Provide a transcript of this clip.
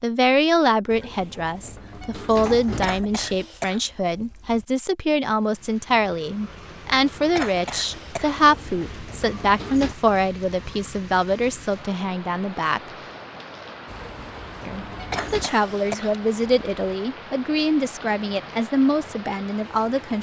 The very elaborate headdress, the folded diamond-shaped French hood, has disappeared almost entirely, and for the rich, the half-hoop, set back from the forehead with a piece of velvet or silk to hang down the back. The travelers who have visited Italy agree in describing it as the most abandoned of all the countries